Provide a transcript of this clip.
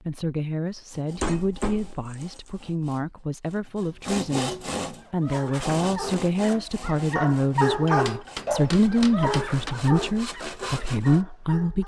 and Sir Gaheris said he would be advised, for King Mark was ever full of treason. And therewithal Sir Gaheris departed and rode his way. Sir Dinadan had the first adventure, of him I will begin.